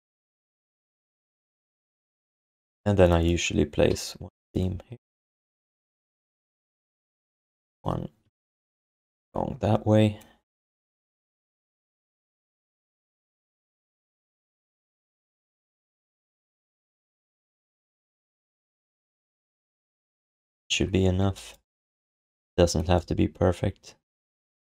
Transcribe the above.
And then I usually place one theme here. One going that way. Should be enough. Doesn't have to be perfect.